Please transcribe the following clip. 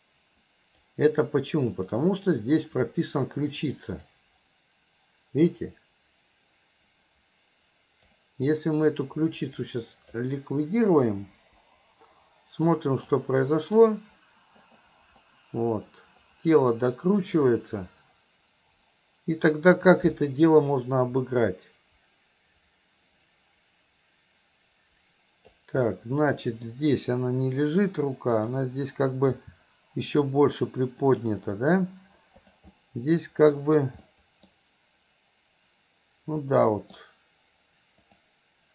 Это почему? Потому что здесь прописан ключица. Видите? Если мы эту ключицу сейчас ликвидируем, смотрим, что произошло. Вот. Тело докручивается. И тогда как это дело можно обыграть? Так, значит, здесь она не лежит, рука. Она здесь как бы еще больше приподнята, да? Здесь как бы... Ну да, вот.